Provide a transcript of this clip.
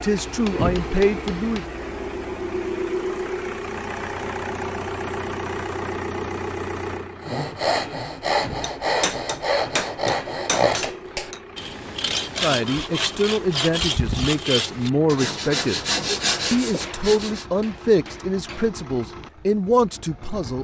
'Tis true, I am paid for doing. Society, external advantages make us more respected. He is totally unfixed in his principles and wants to puzzle